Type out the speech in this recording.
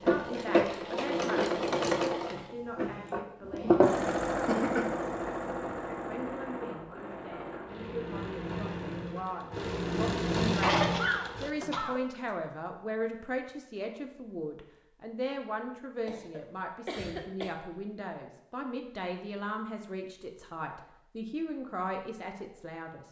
Exactly. But then do not actually believe that when human beings understand that the good body is not just a ride, not to be dragged. There is a point, however, where it approaches the edge of the wood, and there one traversing it might be seen from the upper windows. By midday the alarm has reached its height. The hue and cry is at its loudest.